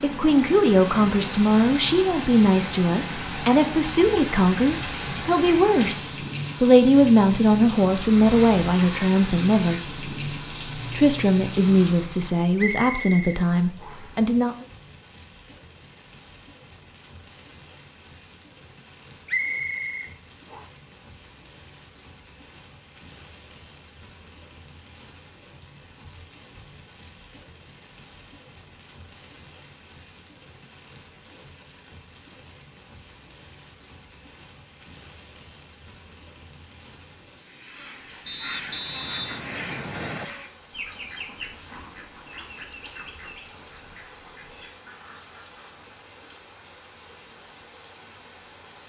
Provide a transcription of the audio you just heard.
If Queen Cootie-O conquers tomorrow, she won't be nice to us, and if the Su-Ape conquers, he'll be worse." The lady was mounted on her horse and led away by her triumphant lover. Tristram, it is needless to say, was absent at the time, and did not